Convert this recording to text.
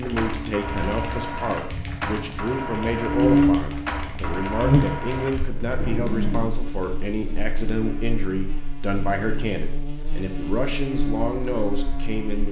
moved to take Hanochgus Park, which drew from Major Oliphant, and remarked that England could not be held responsible for any accidental injury done by her cannon, and if the Russians' long nose came in